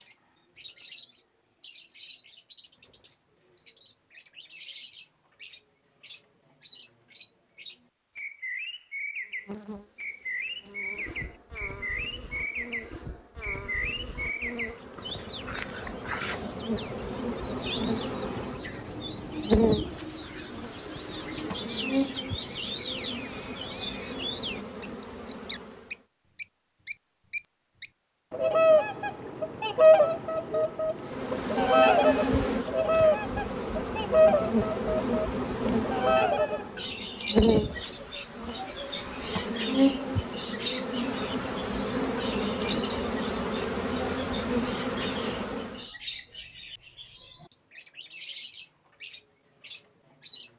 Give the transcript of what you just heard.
(no speech)